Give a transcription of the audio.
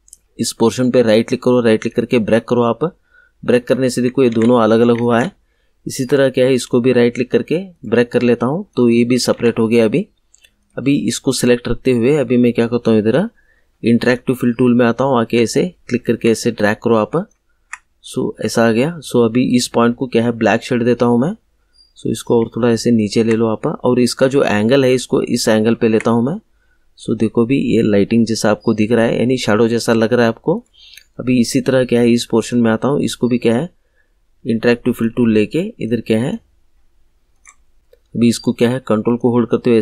इस पोर्शन पे right click करो, राइट क्लिक करके ब्रैक करो। आप ब्रैक करने से देखो ये दोनों अलग अलग हुआ है। इसी तरह क्या है, इसको भी राइट क्लिक करके ब्रैक कर लेता हूँ तो ये भी सेपरेट हो गया। अभी इसको सिलेक्ट रखते हुए अभी मैं क्या करता हूँ, इधर इंटरैक्टिव फिल टूल में आता हूँ, आके ऐसे क्लिक करके ऐसे ड्रैग करो आप। सो ऐसा आ गया। सो अभी इस पॉइंट को क्या है ब्लैक शेड देता हूँ मैं। सो इसको और थोड़ा ऐसे नीचे ले लो आप, और इसका जो एंगल है इसको इस एंगल पे लेता हूँ मैं। सो देखो भी ये लाइटिंग जैसा आपको दिख रहा है, यानी शैडो जैसा लग रहा है आपको। अभी इसी तरह क्या है इस पोर्शन में आता हूँ, इसको भी क्या है इंटरैक्टिव फिल टूल लेके इधर क्या है, अभी इसको क्या है कंट्रोल को होल्ड करते हुए